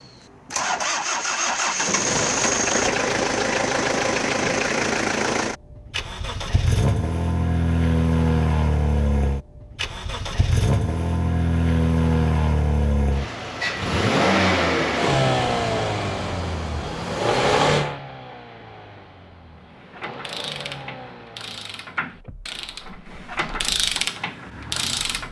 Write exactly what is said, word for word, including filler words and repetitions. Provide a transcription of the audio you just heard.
(no speech)